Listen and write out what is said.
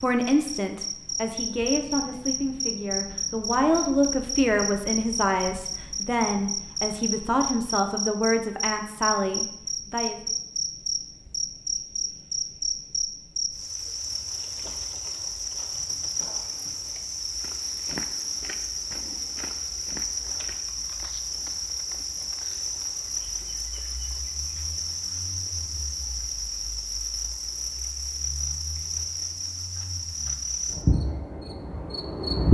For an instant, as he gazed on the sleeping figure, the wild look of fear was in his eyes. Then, as he bethought himself of the words of Aunt Sally,